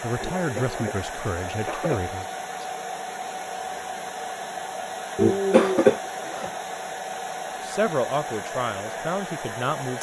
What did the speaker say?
The retired dressmaker's courage had carried her. Several awkward trials found he could not move